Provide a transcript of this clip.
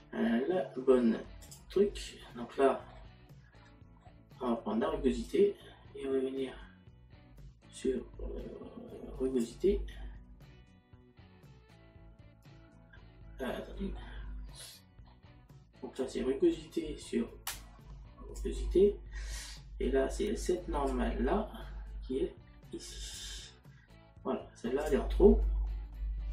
la bonne truc. Donc là, on va prendre la rugosité et on va venir sur rugosité. Attendez. Donc là c'est rugosité sur rugosité et là c'est cette normale là qui est ici. Voilà, celle-là elle est en trop.